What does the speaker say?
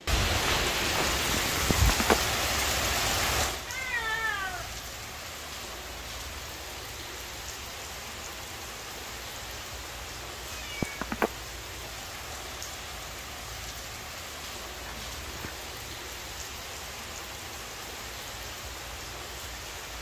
(no speech)